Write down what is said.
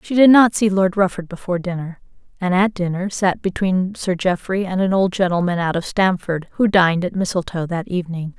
She did not see Lord Rufford before dinner, and at dinner sat between Sir Geoffrey and an old gentleman out of Stamford who dined at Mistletoe that evening.